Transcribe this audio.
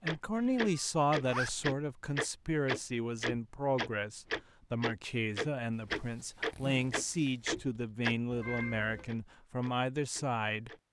and Cornelis saw that a sort of conspiracy was in progress, the Marchesa and the prince laying siege to the vain little American from either side.